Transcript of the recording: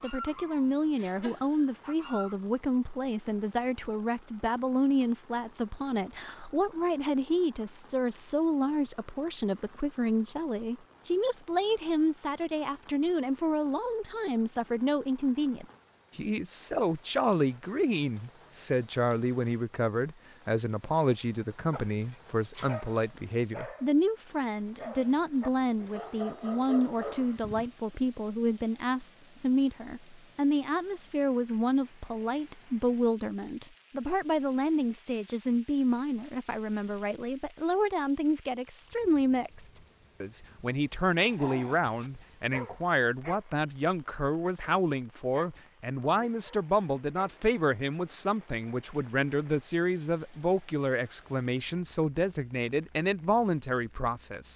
The particular millionaire who owned the freehold of Wickham Place and desired to erect Babylonian flats upon it, what right had he to stir so large a portion of the quivering jelly? She mislaid him Saturday afternoon, and for a long time suffered no inconvenience. "He's so jolly green," said Charlie when he recovered, as an apology to the company for his unpolite behavior. The new friend did not blend with the 1 or 2 delightful people who had been asked to meet her, and the atmosphere was one of polite bewilderment. The part by the landing stage is in B minor, if I remember rightly, but lower down things get extremely mixed. When he turned angrily round and inquired what that young cur was howling for, and why Mr. Bumble did not favor him with something which would render the series of vocular exclamations so designated an involuntary process.